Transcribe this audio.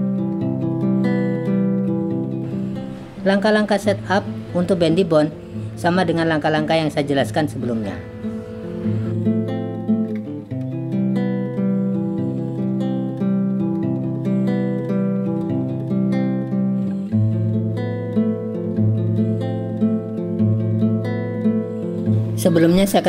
Langkah-langkah setup untuk bendy bond sama dengan langkah-langkah yang saya jelaskan sebelumnya. Sebelumnya saya